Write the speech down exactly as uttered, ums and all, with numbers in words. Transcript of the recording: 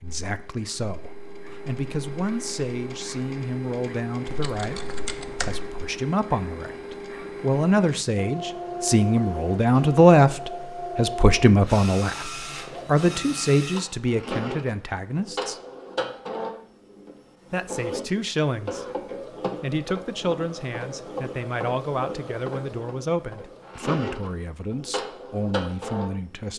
Exactly so. And because one sage, seeing him roll down to the right, has pushed him up on the right, while another sage, seeing him roll down to the left, has pushed him up on the left. Are the two sages to be accounted antagonists? That saves two shillings. And he took the children's hands, that they might all go out together when the door was opened. Affirmatory evidence only from the New Testament.